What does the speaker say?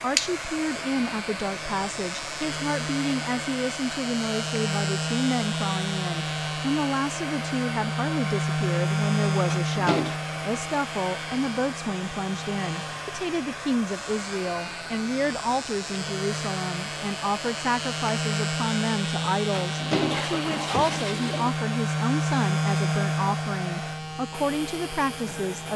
Archie peered in at the dark passage, his heart beating as he listened to the noise made by the 2 men crawling in. When the last of the 2 had hardly disappeared when there was a shout, a scuffle, and the boatswain plunged in. He hated the kings of Israel, and reared altars in Jerusalem, and offered sacrifices upon them to idols, to which also he offered his own son as a burnt offering, according to the practices of